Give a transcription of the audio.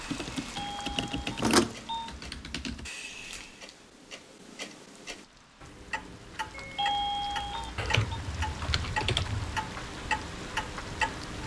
(no speech)